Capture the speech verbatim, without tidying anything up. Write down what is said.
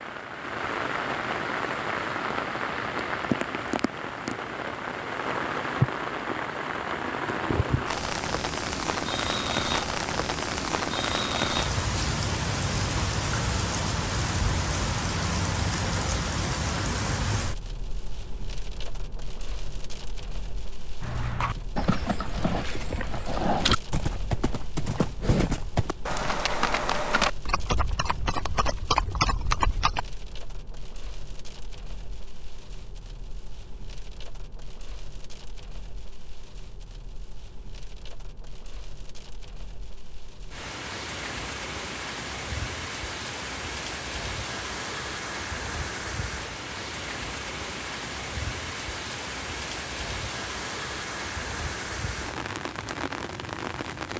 (no speech)